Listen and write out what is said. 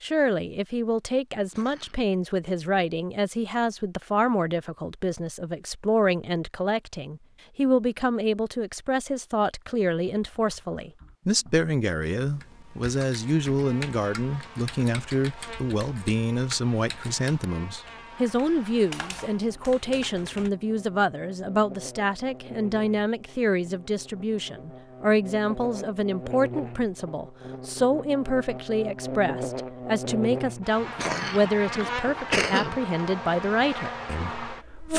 Surely, if he will take as much pains with his writing as he has with the far more difficult business of exploring and collecting, he will become able to express his thought clearly and forcefully. Miss Berengaria was as usual in the garden, looking after the well-being of some white chrysanthemums. His own views and his quotations from the views of others about the static and dynamic theories of distribution are examples of an important principle so imperfectly expressed as to make us doubtful whether it is perfectly apprehended by the writer.